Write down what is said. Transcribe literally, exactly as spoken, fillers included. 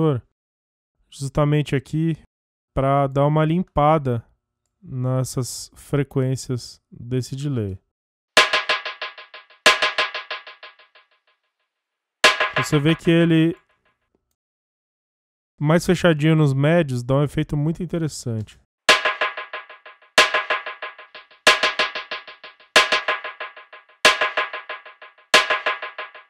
justamente aqui para dar uma limpada nessas frequências desse delay. Você vê que ele mais fechadinho nos médios dá um efeito muito interessante.